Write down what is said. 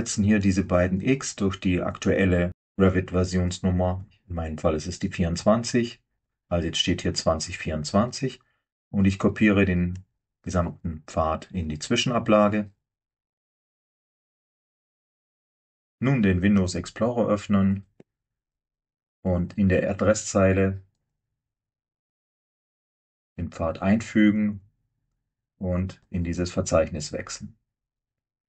setzen hier diese beiden x durch die aktuelle Revit-Versionsnummer. In meinem Fall ist es die 24. Also jetzt steht hier 2024 und ich kopiere den gesamten Pfad in die Zwischenablage. Nun den Windows Explorer öffnen und in der Adresszeile den Pfad einfügen und in dieses Verzeichnis wechseln.